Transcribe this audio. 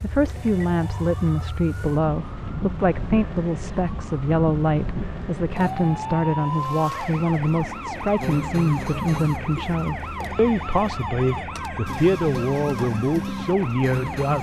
The first few lamps lit in the street below looked like faint little specks of yellow light as the captain started on his walk through one of the most striking scenes which England can show. Very possibly, the theatre wall will move so near to our